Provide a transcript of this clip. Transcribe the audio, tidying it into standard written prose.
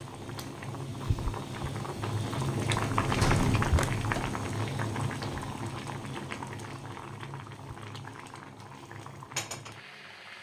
(no speech)